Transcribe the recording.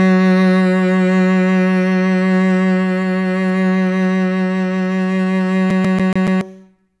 (no speech)